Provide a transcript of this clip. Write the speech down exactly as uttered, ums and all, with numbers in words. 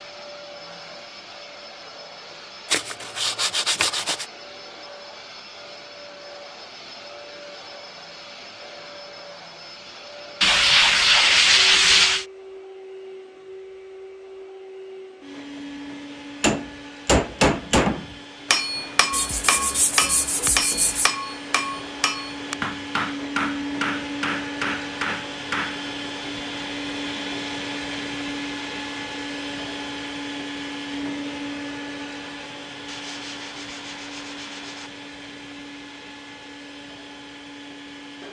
(no speech)